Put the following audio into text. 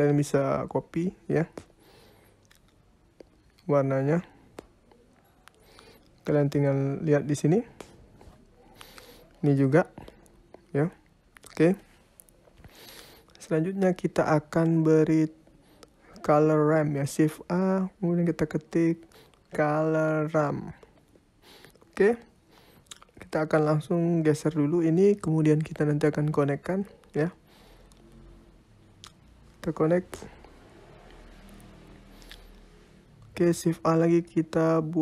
Kalian bisa copy ya warnanya. Kalian tinggal lihat di sini. Ini juga ya. Oke. Selanjutnya kita akan beri color ramp ya, shift A, kemudian kita ketik color ramp. Oke. Kita akan langsung geser dulu ini, kemudian kita nanti akan konekkan ya. Kita connect. Oke, shift A lagi kita buat